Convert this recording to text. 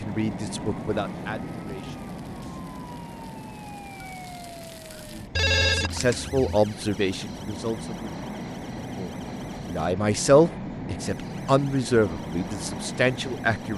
can read this book without admiration. Successful observation results of I myself accept unreservedly the substantial accuracy